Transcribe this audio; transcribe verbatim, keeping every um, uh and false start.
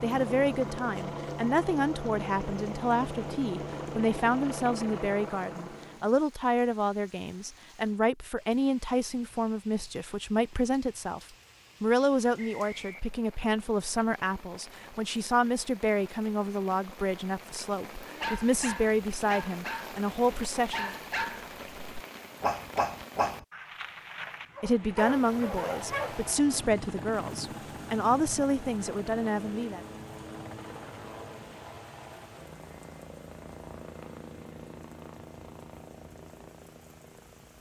They had a very good time, and nothing untoward happened until after tea, when they found themselves in the berry garden, a little tired of all their games, and ripe for any enticing form of mischief which might present itself. Marilla was out in the orchard picking a panful of summer apples when she saw Mister Barry coming over the log bridge and up the slope, with Missus Barry beside him, and a whole procession. It had begun among the boys, but soon spread to the girls, and all the silly things that were done in Avonlea that